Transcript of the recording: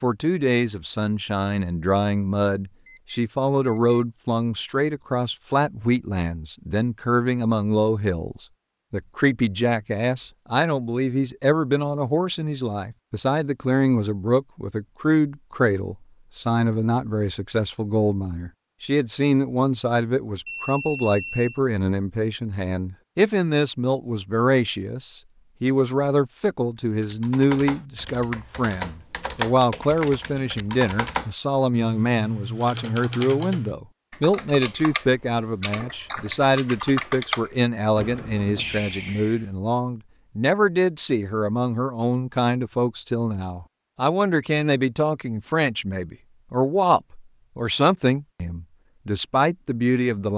For 2 days of sunshine and drying mud, she followed a road flung straight across flat wheatlands, then curving among low hills. "The creepy jackass! I don't believe he's ever been on a horse in his life." Beside the clearing was a brook with a crude cradle, sign of a not very successful gold miner. She had seen that one side of it was crumpled like paper in an impatient hand. If in this Milt was veracious, he was rather fickle to his newly discovered friend. For while Claire was finishing dinner, a solemn young man was watching her through a window. Milt made a toothpick out of a match, decided the toothpicks were inelegant in his tragic mood, and longed, "Never did see her among her own kind of folks till now. I wonder can they be talking French maybe, or Wop, or something." Despite the beauty of the